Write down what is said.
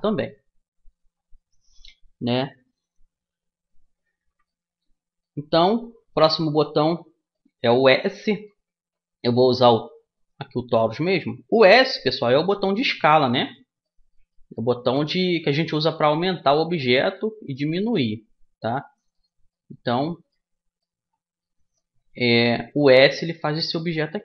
também, né? Então, próximo botão é o S. Eu vou usar aqui o Taurus mesmo. O S, pessoal, é o botão de escala, né? É o botão que a gente usa para aumentar o objeto e diminuir, tá? Então, o S ele faz esse objeto aqui.